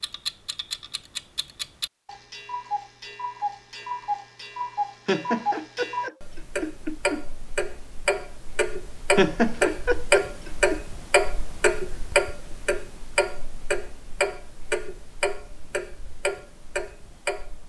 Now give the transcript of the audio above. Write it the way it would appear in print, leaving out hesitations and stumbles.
(no speech)